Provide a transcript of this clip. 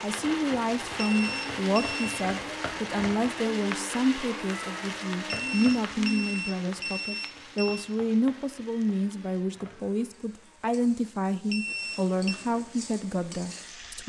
I see he lied from what he said, but unless there were some papers of which we knew nothing in my brother's pockets, there was really no possible means by which the police could identify him or learn how he had got there.